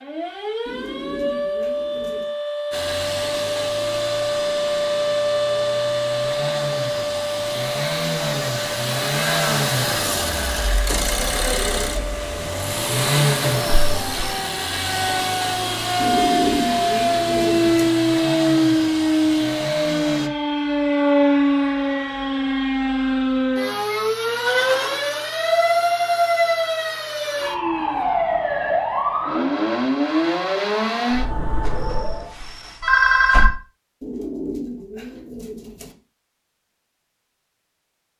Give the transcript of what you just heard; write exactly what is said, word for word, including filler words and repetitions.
(no speech)